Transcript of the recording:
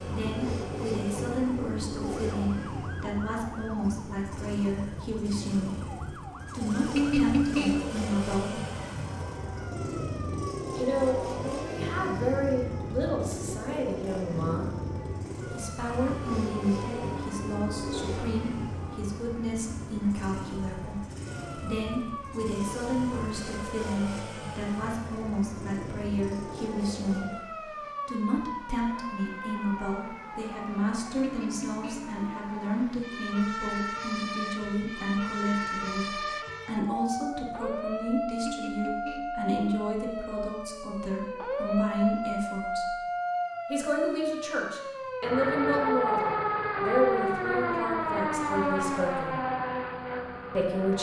Then, with a sudden burst of feeling that was almost like prayer, he resumed, "Do not attempt to in at all." You know, we have very little society here, Mama. His power unlimited, his laws supreme, his goodness incalculable. Then, with a sudden burst of feeling that was almost like prayer, he resumed, "Do not tempt me, Amabel. They have mastered themselves and have learned to think both individually and collectively, and also to properly distribute and enjoy the products of their combined efforts." He's going to leave the church and live in Milton Northern. There were the 3 hard facts hardly spoken. Taking